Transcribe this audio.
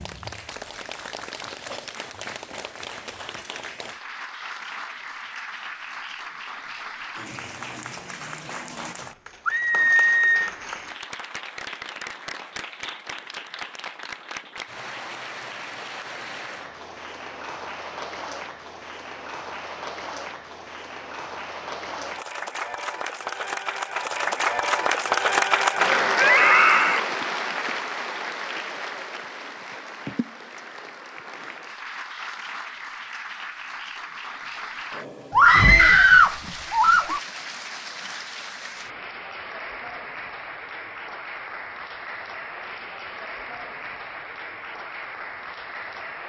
(no speech)